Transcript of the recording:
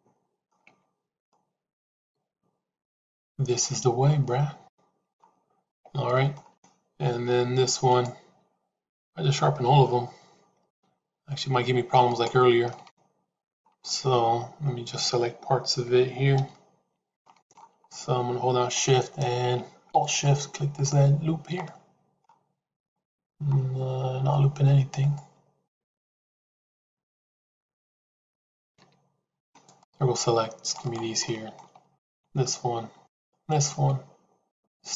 This is the way, bruh. Alright, and then this one, I just sharpen all of them. Actually, might give me problems like earlier. So let me just select parts of it here. So I'm going to hold down Shift and Alt-Shift, click this loop here. Not looping anything. Circle select, give me these here. This one, this one.